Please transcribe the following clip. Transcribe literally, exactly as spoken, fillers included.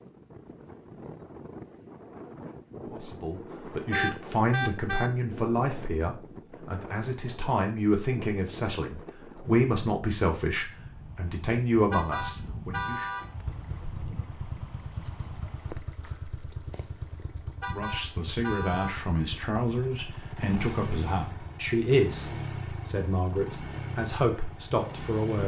Possible that you should find a companion for life here, and as it is time you are thinking of settling, we must not be selfish and detain you among us when you should brushed the cigarette ash from his trousers and took up his hat. "She is," said Margaret, as Hope stopped for a word.